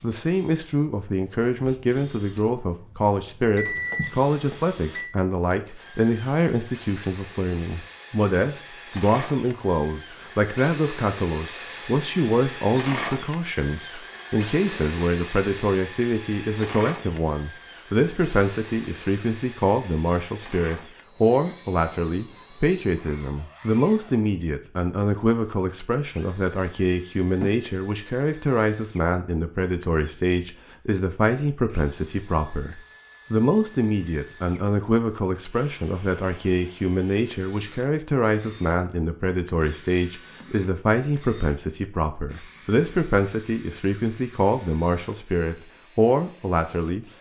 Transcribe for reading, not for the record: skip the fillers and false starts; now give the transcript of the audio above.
The same is true of the encouragement given to the growth of college spirit, college athletics, and the like in the higher institutions of learning. Modest, blossom enclosed, like that of Catullus, was she worth all these precautions? In cases where the predatory activity is a collective one, this propensity is frequently called the martial spirit, or, latterly, patriotism. The most immediate and unequivocal expression of that archaic human nature which characterizes man in the predatory stage is the fighting propensity proper. The most immediate and unequivocal expression of that archaic human nature which characterizes man in the predatory stage is the fighting propensity proper. This propensity is frequently called the martial spirit, or, latterly,